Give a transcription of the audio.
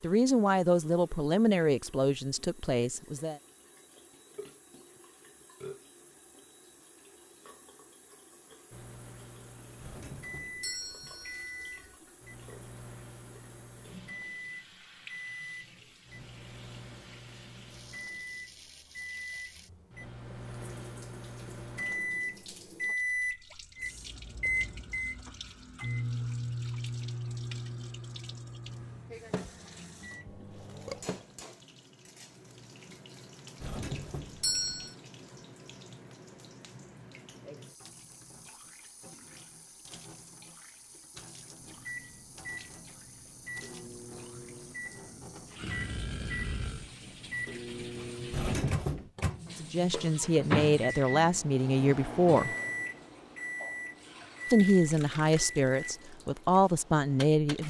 The reason why those little preliminary explosions took place was that suggestions he had made at their last meeting a year before. Often he is in the highest spirits with all the spontaneity